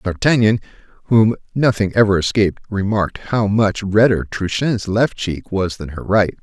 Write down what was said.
D'Artagnan, whom nothing ever escaped, remarked how much redder Truchen's left cheek was than her right.